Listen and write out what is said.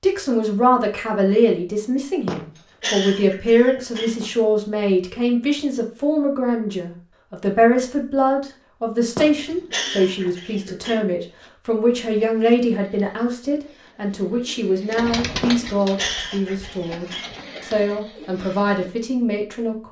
Dixon was rather cavalierly dismissing him, for with the appearance of Mrs. Shaw's maid came visions of former grandeur, of the Beresford blood, of the station, so she was pleased to term it, from which her young lady had been ousted, and to which she was now, please God, to be restored. Sail and provide a fitting matron of